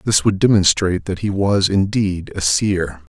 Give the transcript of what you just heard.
This would demonstrate that he was indeed a seer.